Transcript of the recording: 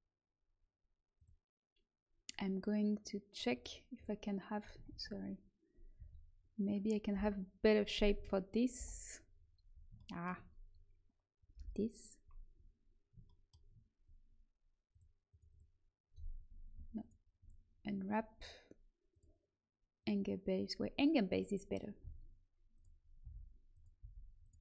I'm going to check if I can have, sorry, maybe I can have better shape for this. This. No. Unwrap. Anger base. Well, anger base is better.